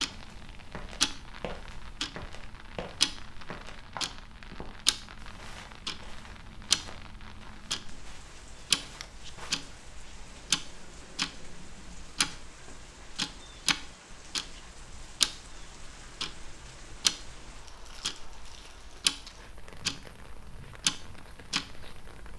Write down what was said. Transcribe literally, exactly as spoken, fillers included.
(no speech)